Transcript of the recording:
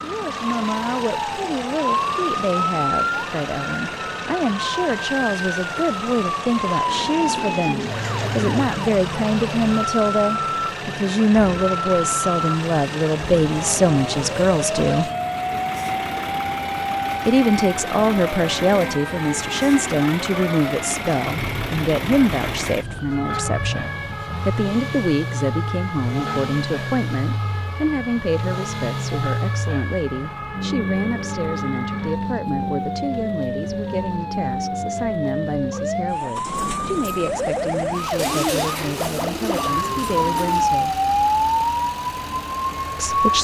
"Look, Mamma, what pretty little feet they have," cried Ellen. "I am sure Charles was a good boy to think about shoes for them. Was it not very kind of him, Matilda? Because you know little boys seldom love little babies so much as girls do." It even takes all her partiality for Mr. Shenstone to remove its spell and get him vouchsafed for no reception. At the end of the week, Zebby came home according to appointment, and having paid her respects to her excellent lady, she ran upstairs and entered the apartment where the two young ladies were getting the tasks assigned them by Mrs. Harewood. She may be expecting the usual budget of neighborhood intelligence he daily brings her, which